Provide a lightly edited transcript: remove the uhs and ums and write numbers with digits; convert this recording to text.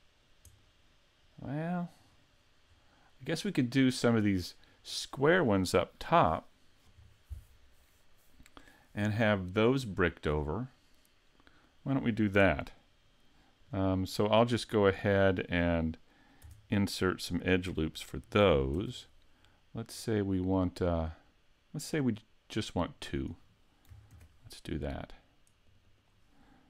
Well, I guess we could do some of these square ones up top and have those bricked over. Why don't we do that? So I'll just go ahead and insert some edge loops for those. Let's say we want, let's say we just want 2. Let's do that.